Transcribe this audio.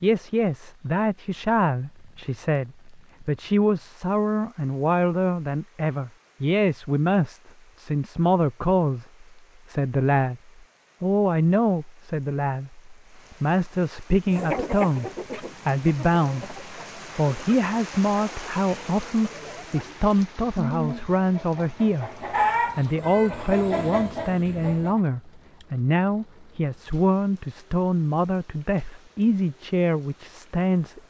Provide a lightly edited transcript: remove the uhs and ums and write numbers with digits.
"Yes, yes, that you shall," she said, but she was sourer and wilder than ever. "Yes, we must, since mother calls," said the lad. "Oh, I know," said the lad. "Master's picking up stones, I'll be bound, for he has marked how often this Tom Totherhouse runs over here, and the old fellow won't stand it any longer, and now he has sworn to stone mother to death. Easy Chair which stands